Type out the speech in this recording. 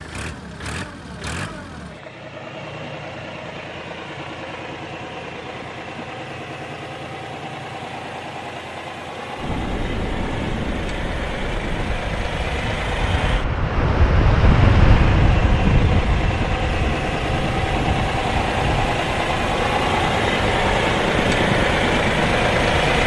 (no speech)